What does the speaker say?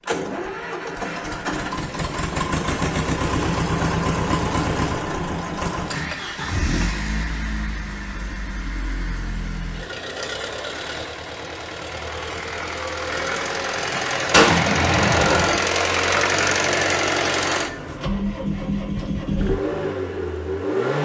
(no speech)